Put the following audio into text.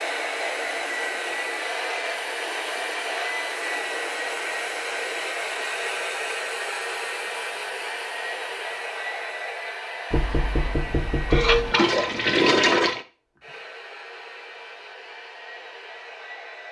(no speech)